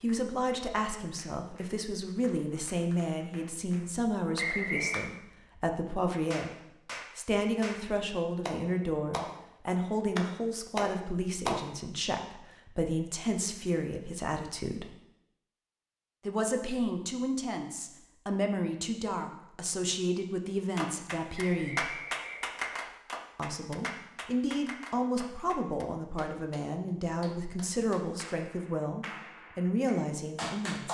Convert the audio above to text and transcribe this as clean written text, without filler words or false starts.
He was obliged to ask himself if this was really the same man he had seen some hours previously at the Poivriere, standing on the threshold of the inner door and holding the whole squad of police agents in check by the intense fury of his attitude. There was a pain too intense, a memory too dark, associated with the events of that period. Possible, indeed almost probable on the part of a man endowed with considerable strength of will and realizing the imminence